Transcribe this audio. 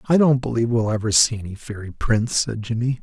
"I don't believe we'll ever see any fairy prince," said Jimmy.